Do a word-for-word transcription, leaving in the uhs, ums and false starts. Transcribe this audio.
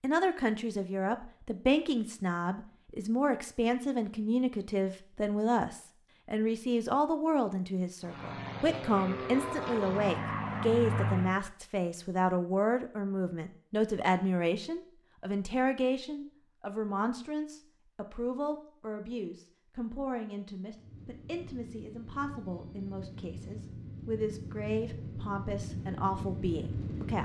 In other countries of Europe, the banking snob is more expansive and communicative than with us, and receives all the world into his circle. Whitcomb, instantly awake, gazed at the masked face without a word or movement. Notes of admiration, of interrogation, of remonstrance, approval, or abuse come pouring into Mister But intimacy is impossible in most cases with this grave, pompous, and awful being. Okay.